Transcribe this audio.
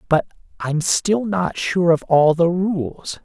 but I'm still not sure of all the rules.